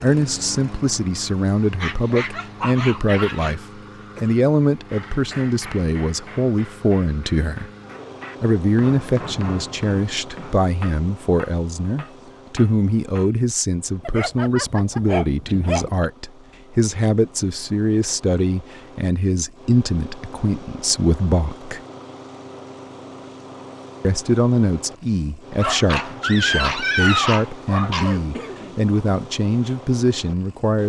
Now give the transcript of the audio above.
Ernest's simplicity surrounded her public and her private life, and the element of personal display was wholly foreign to her. A revering affection was cherished by him for Elsner, to whom he owed his sense of personal responsibility to his art, his habits of serious study, and his intimate acquaintance with Bach. Rested on the notes E, F sharp, G sharp, A sharp, and B, and without change of position required